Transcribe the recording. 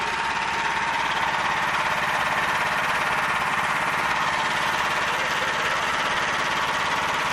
(no speech)